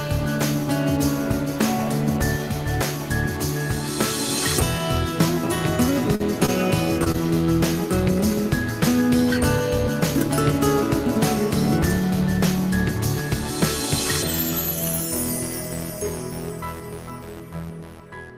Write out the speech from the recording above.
(no speech)